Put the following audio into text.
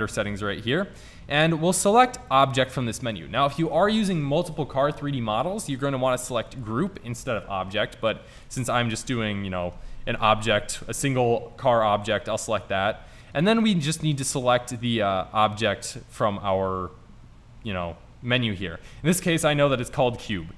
settings right here, and we'll select object from this menu. Now, if you are using multiple car 3D models, you're going to want to select group instead of object, but since I'm just doing, an object, a single car object, I'll select that. And then we just need to select the object from our, menu here. In this case, I know that it's called cube.